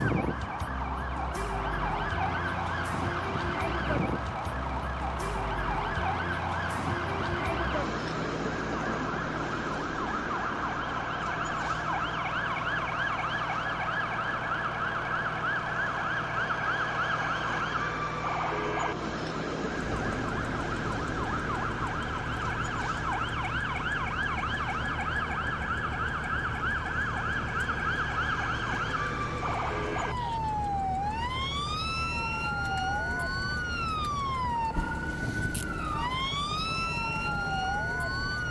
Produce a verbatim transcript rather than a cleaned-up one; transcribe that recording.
(no speech)